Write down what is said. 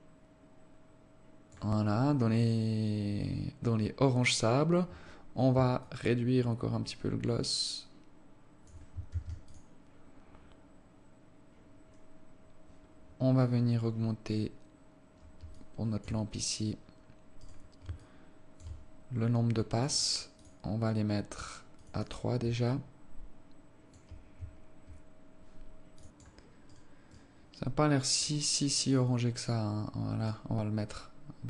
Voilà, dans les orange sable, on va réduire encore un petit peu le gloss. On va venir augmenter pour notre lampe ici le nombre de passes. On va les mettre à 3 déjà. Ça n'a pas l'air si orangé que ça, hein. Voilà, on va le mettre